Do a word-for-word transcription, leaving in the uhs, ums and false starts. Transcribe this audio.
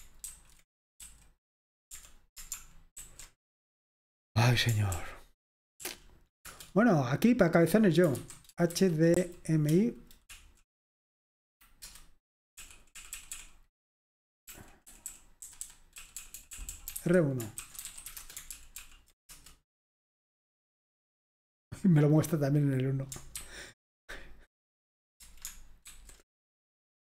Ay, señor. Bueno, aquí para cabezones yo. H D M I. R uno. Me lo muestra también en el uno.